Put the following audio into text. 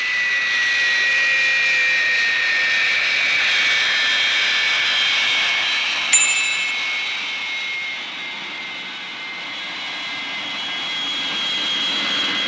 (no speech)